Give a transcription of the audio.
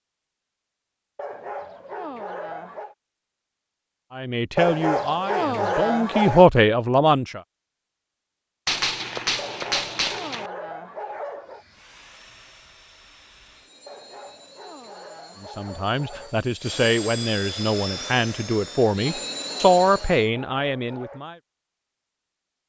Hola. I may tell you I am Don Quixote of La Mancha. Sometimes, that is to say, when there is no one at hand to do it for me, sore pain I am in with my...